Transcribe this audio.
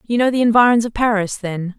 You know the environs of Paris, then?